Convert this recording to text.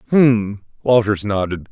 Walters nodded.